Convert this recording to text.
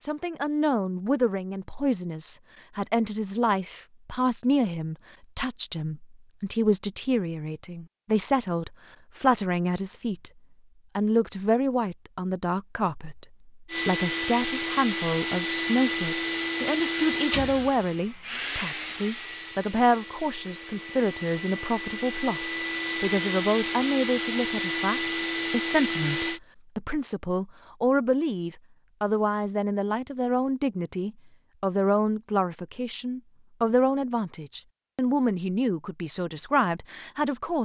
Something unknown, withering and poisonous, had entered his life, passed near him, touched him, and he was deteriorating. They settled, fluttering at his feet, and looked very white on the dark carpet, like a scattered handful of snowflakes. They understood each other warily, tacitly, like a pair of cautious conspirators in a profitable plot, because they were both unable to look at a fact, a sentiment, a principle, or a belief otherwise than in the light of their own dignity, of their own glorification, of their own advantage. And woman he knew could be so described had of course